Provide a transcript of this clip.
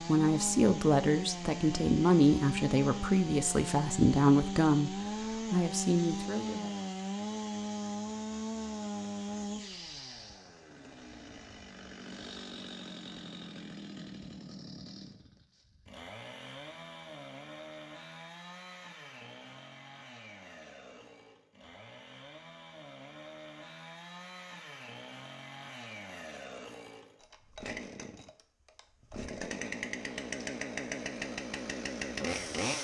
When I have sealed letters that contain money after they were previously fastened down with gum, I have seen you throw your